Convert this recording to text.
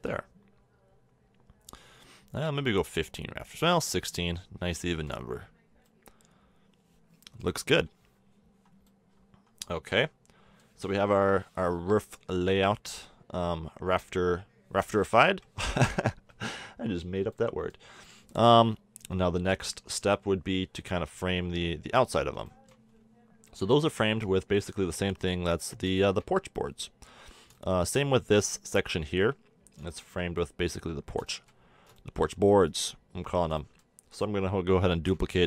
There. Maybe go 15 rafters. Well, 16. Nice even number. Looks good. Okay. So we have our roof layout rafterified. I just made up that word. Now the next step would be to kind of frame the outside of them. So those are framed with basically the same thing that's the porch boards. Same with this section here. It's framed with basically the porch boards, I'm calling them. So I'm going to go ahead and duplicate